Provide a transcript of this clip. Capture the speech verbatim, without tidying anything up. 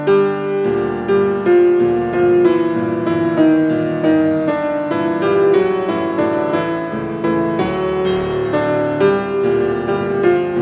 (no speech)